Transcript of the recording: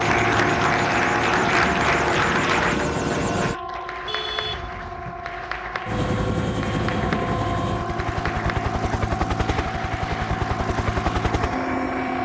(no speech)